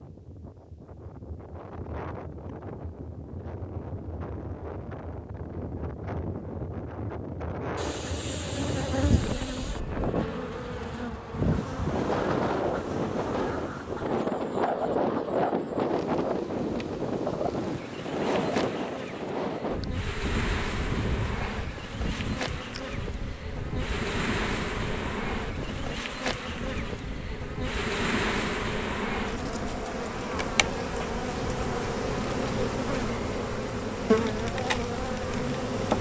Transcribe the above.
(no speech)